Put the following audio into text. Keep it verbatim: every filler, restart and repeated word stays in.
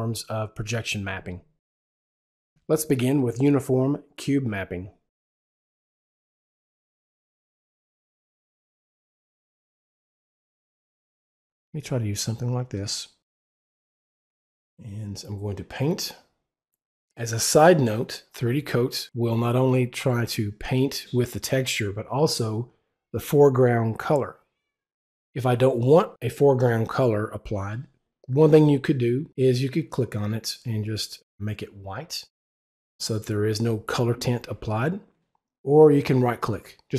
forms of projection mapping. Let's begin with uniform cube mapping. Let me try to use something like this. And I'm going to paint. As a side note, three D Coat will not only try to paint with the texture, but also the foreground color. If I don't want a foreground color applied, one thing you could do is you could click on it and just make it white so that there is no color tint applied. Or you can right click. Just